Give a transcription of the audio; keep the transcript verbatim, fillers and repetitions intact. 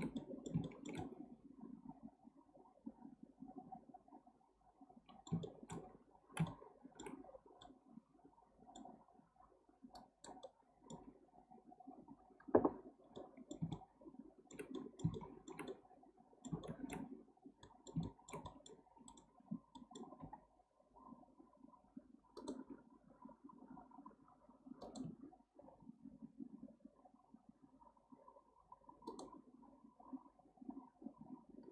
(no speech)